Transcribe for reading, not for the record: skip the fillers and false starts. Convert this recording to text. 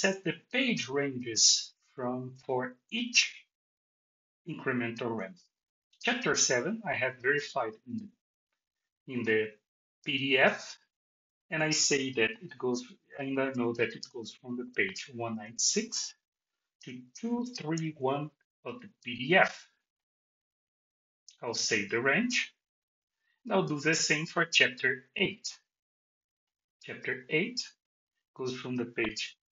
set the page ranges for each incremental rem. Chapter 7, I have verified in the PDF, and I say that it goes, and I know that it goes from the page 196 to 231 of the PDF. I'll save the range, and I'll do the same for chapter 8. Chapter 8 goes from the page